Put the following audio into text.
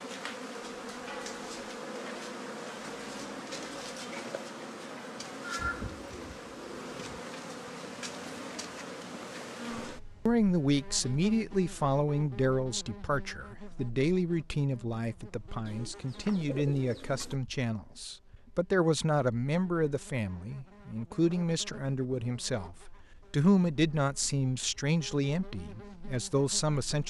During the weeks immediately following Daryl's departure, the daily routine of life at the Pines continued in the accustomed channels. But there was not a member of the family, including Mr. Underwood himself, to whom it did not seem strangely empty, as though some essential